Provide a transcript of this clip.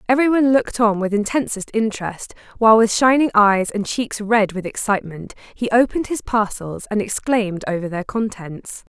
Everyone looked on with intensest interest, while with shining eyes and cheeks red with excitement, he opened his parcels and exclaimed over their contents.